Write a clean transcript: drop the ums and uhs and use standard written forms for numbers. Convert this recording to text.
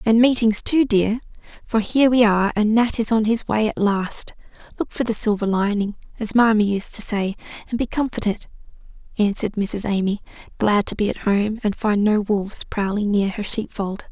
And meetings too, dear, for here we are and Nat is on his way at last. Look for the silver lining, as Mamma used to say, and be comforted," answered Mrs. Amy, glad to be at home and find no wolves prowling near her sheepfold.